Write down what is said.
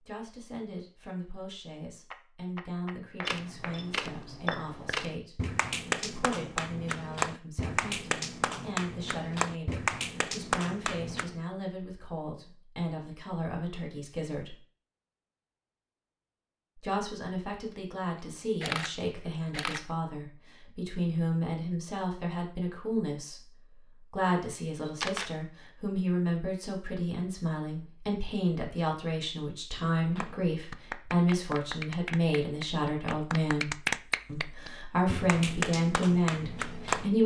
Joss descended from the post-chaise and down the creaking, swaying steps in awful state, supported by the new valet from Southampton and the shuddering neighbor, whose brown face was now livid with cold and of the color of a turkey's gizzard. Joss was unaffectedly glad to see and shake the hand of his father, between whom and himself there had been a coolness, glad to see his little sister, whom he remembered so pretty and smiling, and pained at the alteration which time, grief, and misfortune had made in the shattered old man. Our friend began to mend, and he